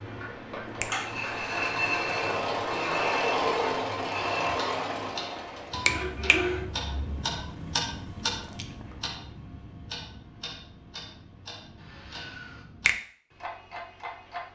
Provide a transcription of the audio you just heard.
(no speech)